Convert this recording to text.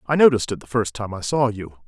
I noticed it the first time I saw you.